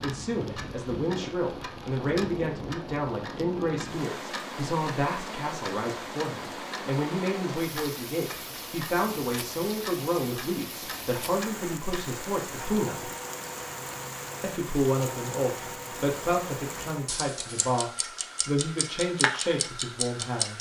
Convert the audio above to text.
And soon, as the wind shrilled, and the rain began to beat down like thin gray spears, he saw a vast castle rise before him, and when he made his way towards the gate, he found the way so overgrown with weeds that hardly could he push his horse between them. I had to pull one of them off, but felt that it clung tight to the bar, so that he could change its shape with his warm hand.